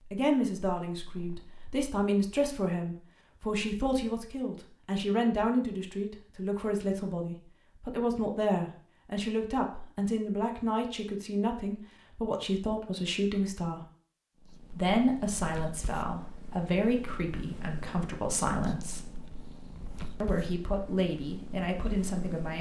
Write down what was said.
Again Mrs. Darling screamed, this time in distress for him, for she thought he was killed, and she ran down into the street to look for his little body. But it was not there, and she looked up, and in the black night she could see nothing but what she thought was a shooting star. Then a silence fell, a very creepy, uncomfortable silence. Where he put lady, and I put in something of my